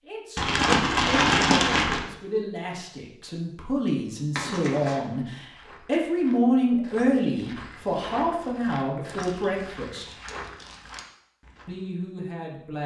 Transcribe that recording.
It's with elastics and pulleys and so on every morning early for half an hour before breakfast. He who had black